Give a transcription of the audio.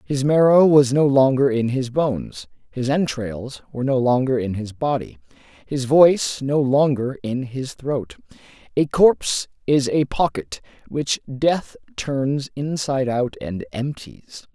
His marrow was no longer in his bones. His entrails were no longer in his body. His voice no longer in his throat. A corpse is a pocket which death turns inside out and empties.